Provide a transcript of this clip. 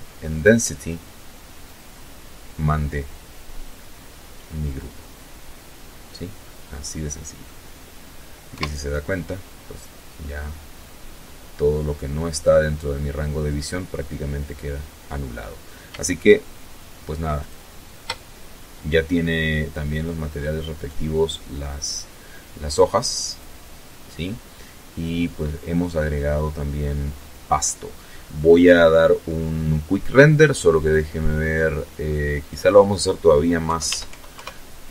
en density mandé en mi grupo. ¿Sí? Así de sencillo. Y si se da cuenta, pues ya todo lo que no está dentro de mi rango de visión prácticamente queda anulado. Así que, pues nada, ya tiene también los materiales respectivos las hojas, ¿sí? Y pues hemos agregado también pasto. Voy a dar un quick render, solo que déjenme ver, quizá lo vamos a hacer todavía más